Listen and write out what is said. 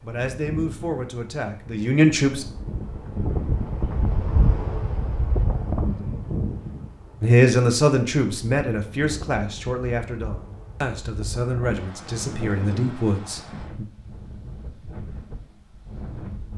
But as they moved forward to attack, the Union troops His and the Southern troops met in a fierce clash shortly after dawn. The last of the Southern regiments disappeared in the deep woods.